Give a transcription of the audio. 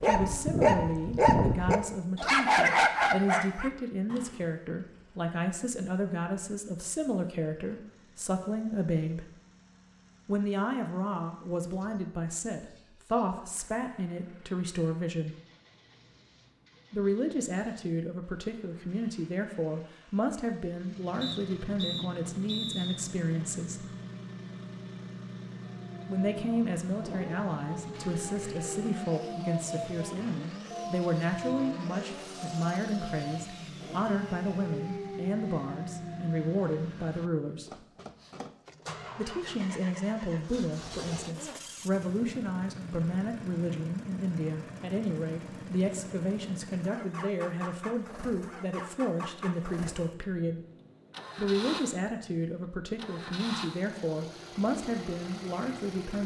He was similarly the goddess of maternity and is depicted in this character, like Isis and other goddesses of similar character, suckling a babe. When the eye of Ra was blinded by Set, Thoth spat in it to restore vision. The religious attitude of a particular community, therefore, must have been largely dependent on its needs and experiences. When they came as military allies to assist a city folk against a fierce enemy, they were naturally much admired and praised, honored by the women and the bards, and rewarded by the rulers. The teachings and example of Buddha, for instance, revolutionized Brahmanic religion in India. At any rate, the excavations conducted there have afforded proof that it flourished in the prehistoric period. The religious attitude of a particular community, therefore, must have been largely dependent